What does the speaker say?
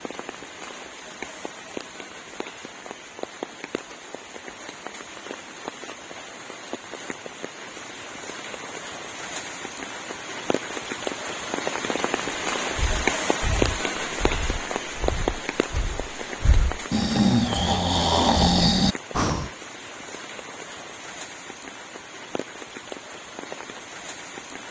(no speech)